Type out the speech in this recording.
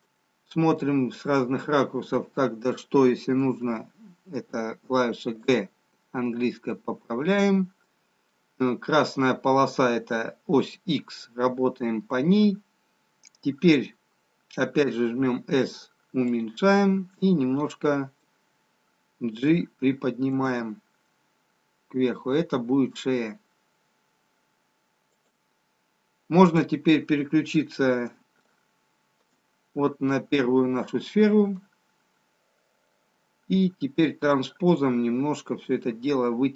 Смотрим с разных ракурсов, когда что, если нужно, это клавиша G английская, поправляем. Красная полоса — это ось X, работаем по ней. Теперь опять же жмем S, уменьшаем и немножко G приподнимаем кверху. Это будет шея. Можно теперь переключиться вот на первую нашу сферу. И теперь транспозом немножко все это дело вытянуть.